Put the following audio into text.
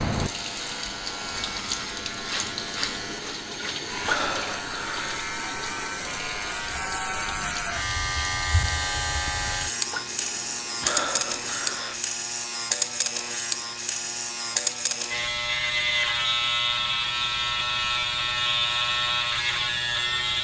(no speech)